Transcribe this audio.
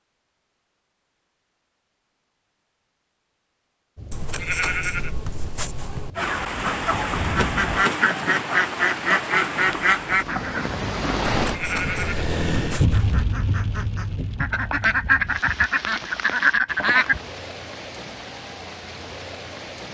(no speech)